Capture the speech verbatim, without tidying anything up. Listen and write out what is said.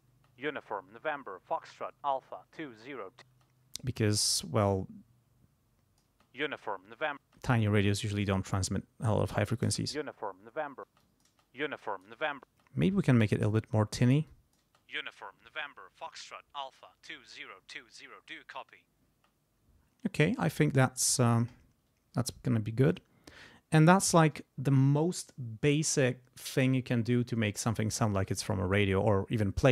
Uniform November Foxtrot Alpha two zero two. Because, well, Uniform November. Tiny radios usually don't transmit a lot of high frequencies. Uniform November. Uniform November. Maybe we can make it a little bit more tinny. Uniform November Foxtrot Alpha two zero two zero. Do copy. Okay, I think that's um, that's gonna be good. And that's like the most basic thing you can do to make something sound like it's from a radio or even play